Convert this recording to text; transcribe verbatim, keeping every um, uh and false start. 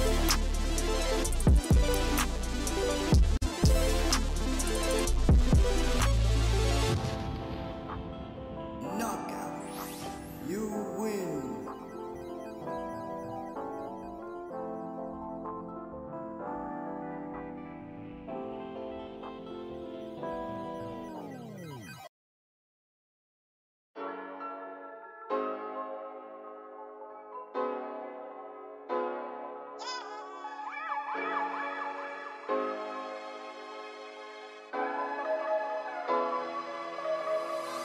(no speech)